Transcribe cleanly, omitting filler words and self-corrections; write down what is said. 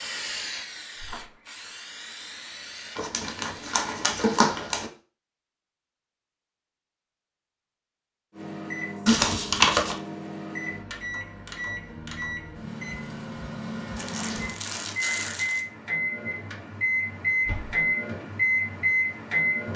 (no speech)